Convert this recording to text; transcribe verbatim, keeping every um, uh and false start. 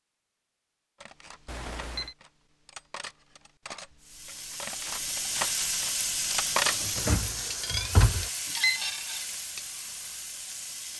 (no speech)